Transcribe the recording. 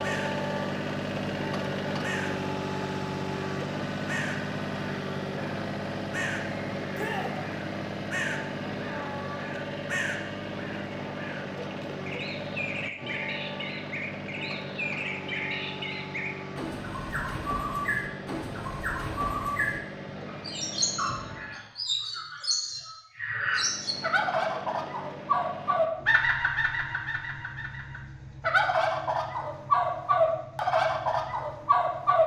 (no speech)